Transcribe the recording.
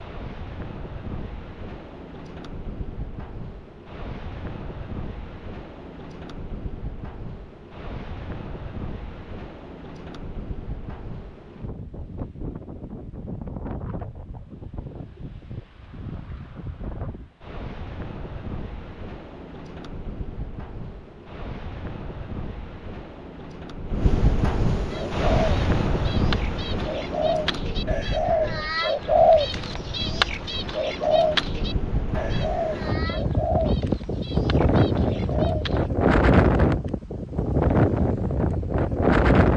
(no speech)